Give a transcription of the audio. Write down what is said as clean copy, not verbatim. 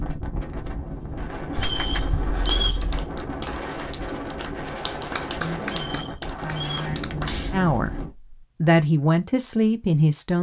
Hour that he went to sleep in his stone